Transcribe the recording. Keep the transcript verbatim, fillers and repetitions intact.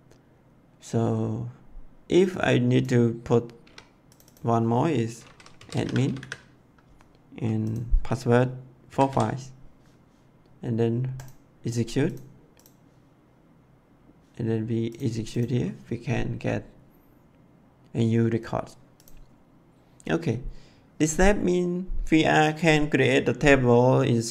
So if I need to put one more is admin and password for files, and then execute, and then we execute here, we can get a new record. Okay, this step means V R can create the table in